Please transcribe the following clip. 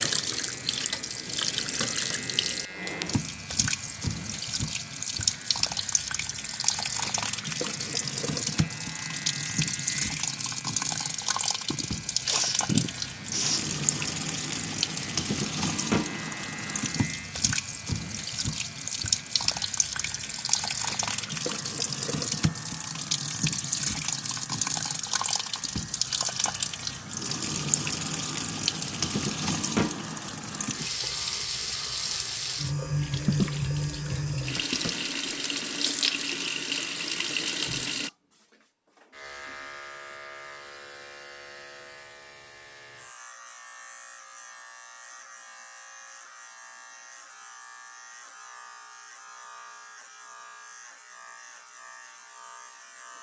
(no speech)